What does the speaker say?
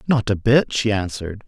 "Not a bit," she answered.